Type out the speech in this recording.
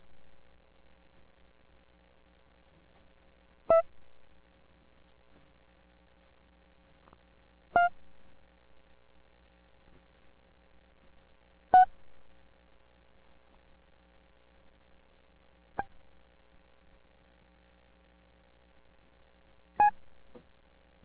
(no speech)